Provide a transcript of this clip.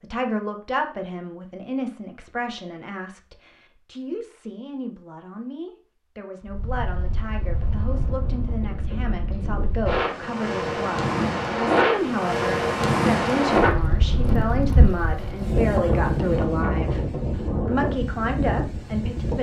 The tiger looked up at him with an innocent expression and asked, "Do you see any blood on me?" There was no blood on the tiger, but the host looked into the next hammock and saw the goat covered with blood. As soon, however, as he stepped into the marsh, he fell into the mud and barely got through it alive. The monkey climbed up and picked the